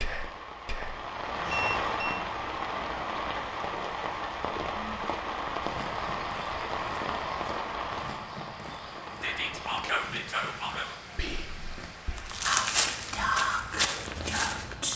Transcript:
Big Alligator goat.